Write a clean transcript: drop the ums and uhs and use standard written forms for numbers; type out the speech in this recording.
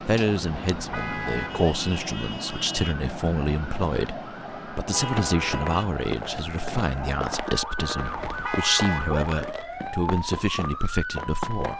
Fellows and headsmen were the coarse instruments which tyranny formerly employed, but the civilization of our age has refined the arts of despotism, which seemed, however, to have been sufficiently perfected before.